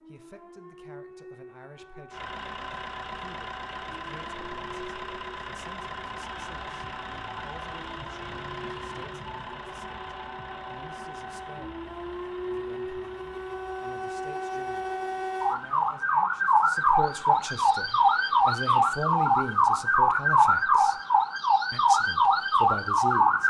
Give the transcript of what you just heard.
He affected the character of an Irish patriot, and sometimes of success, all the way from states and confiscate, the ministers of Spain, and of the States General, were now as anxious to support Rochester as they had formerly been to support Halifax, accident or by disease.